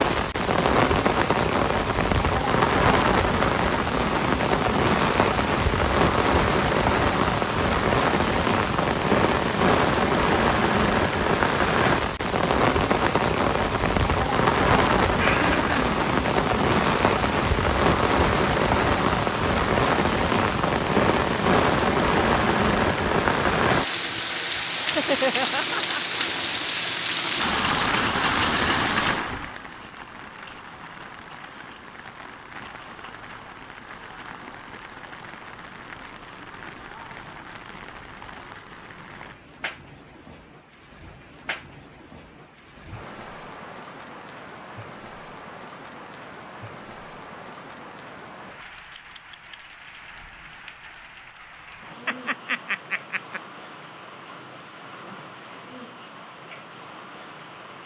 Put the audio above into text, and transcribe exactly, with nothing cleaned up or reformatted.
(no speech)